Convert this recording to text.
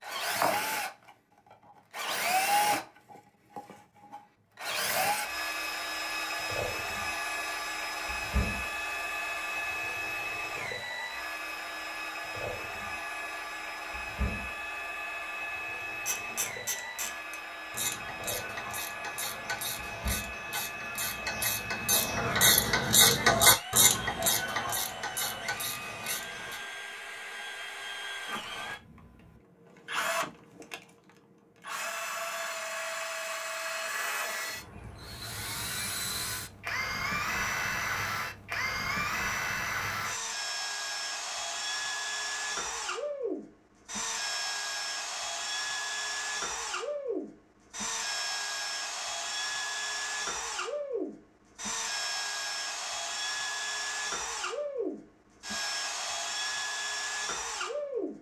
(no speech)